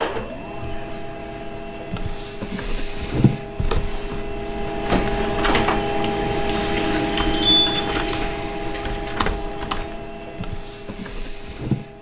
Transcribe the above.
(no speech)